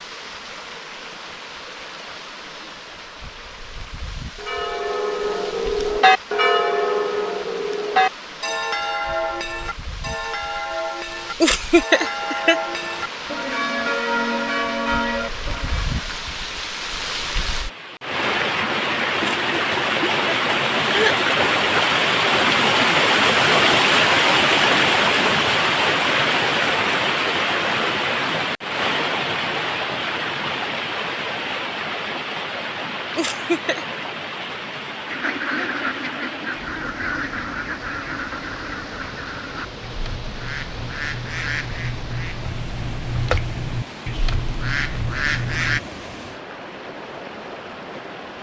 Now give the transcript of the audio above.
(no speech)